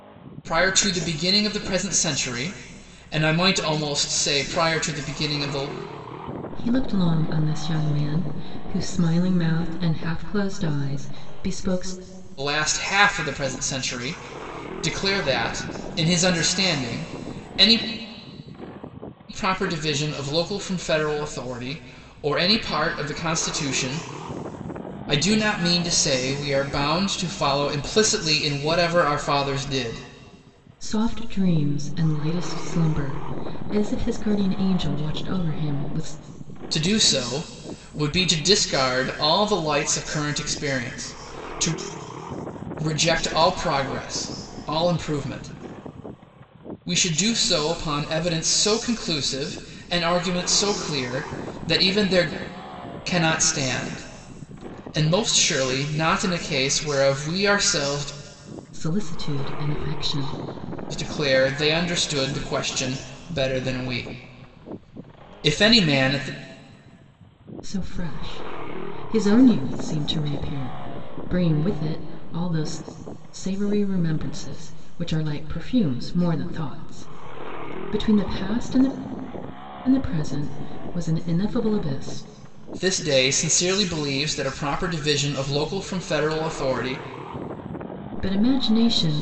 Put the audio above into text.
prior to the beginning of the present century, and I might almost say prior to the beginning of the... He looked long on this young man, whose smiling mouth and half-closed eyes bespoke the last half of the present century, declare that, in his understanding, any proper division of local from federal authority, or any part of the Constitution, I do not mean to say we are bound to follow implicitly in whatever our fathers did. Soft dreams and lightest slumber, as if his guardian angel watched over him with... To do so would be to discard all the lights of current experience, to reject all progress, all improvement. We should do so upon evidence so conclusive and arguments so clear that even there cannot stand, and most surely not in a case whereof we ourselves solicitude and affection declare they understood the question better than we. If any man so fresh, his own youth seemed to reappear, bringing with it all those savory remembrances which are like perfumes more than thoughts. Between the past and the present was an ineffable abyss. This day sincerely believes that a proper division of local from federal authority, but imagination